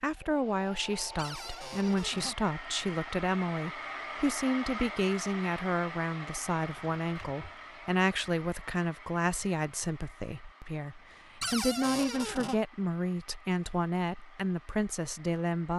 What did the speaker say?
After a while she stopped, and when she stopped she looked at Emily, who seemed to be gazing at her around the side of one ankle, and actually with a kind of glassy-eyed sympathy here, and did not even forget Marie Antoinette and the Princess de Lamballe.